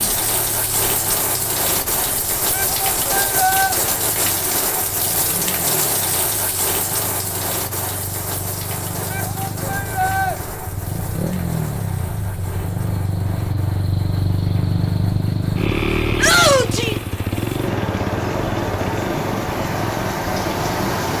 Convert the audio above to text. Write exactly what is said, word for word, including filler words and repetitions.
(no speech)